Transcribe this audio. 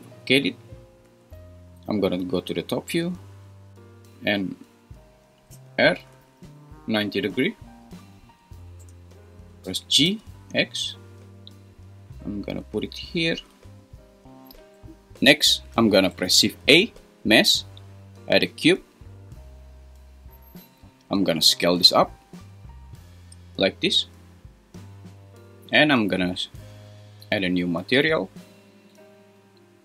Get it? I'm gonna go to the top view and R 90 degree. Press G, X. I'm gonna put it here. Next, I'm gonna press Shift A, Mesh, add a cube. I'm gonna scale this up like this. And I'm gonna add a new material.